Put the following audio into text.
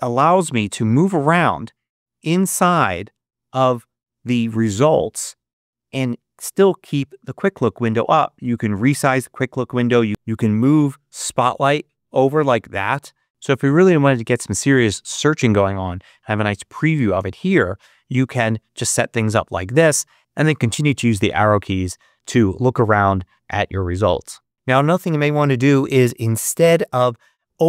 allows me to move around inside of the results and still keep the quick look window up. You can resize the quick look window. You can move Spotlight over like that. So if you really wanted to get some serious searching going on, have a nice preview of it here, you can just set things up like this and then continue to use the arrow keys to look around at your results. Now, another thing you may want to do is instead of